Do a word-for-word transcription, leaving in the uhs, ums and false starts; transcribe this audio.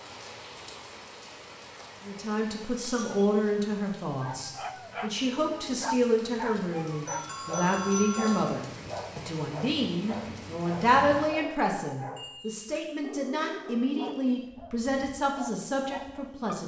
And time to put some order into her thoughts, and she hoped to steal into her room without meeting her mother. But to Undine, though undoubtedly impressive, the statement did not immediately present itself as a subject for pleasantry.